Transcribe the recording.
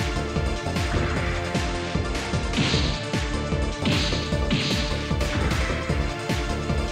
(no speech)